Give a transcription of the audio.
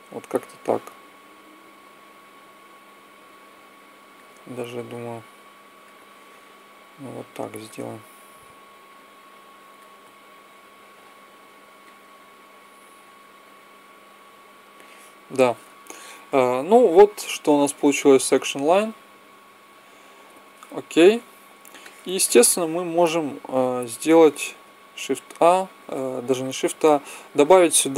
Вот как-то так. Даже думаю, вот так сделаем. Да. Ну вот, что у нас получилось section line. Окей. И, естественно, мы можем сделать Shift-A, даже не Shift-A, добавить сюда